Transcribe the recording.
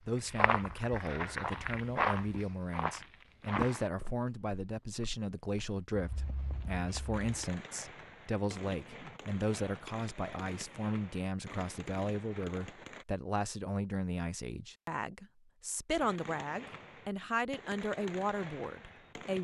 those found in the kettle holes of the terminal or medial moraines, and those that are formed by the deposition of the glacial drift, as, for instance, Devil's Lake, and those that are caused by ice forming dams across the valley of a river that lasted only during the Ice Age. Rag. Spit on the rag and hide it under a water board.